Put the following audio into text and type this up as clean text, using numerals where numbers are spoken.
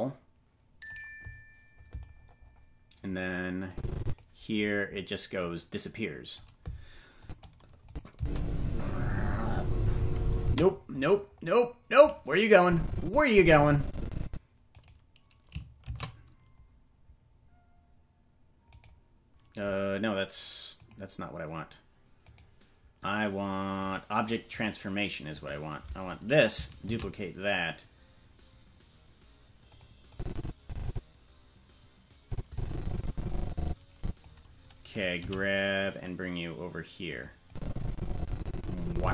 And then here it just disappears. Nope, nope, nope, nope. Where are you going? Where are you going? No, that's not what I want. I want object transformation is what I want. I want this, duplicate that. Okay, grab and bring you over here.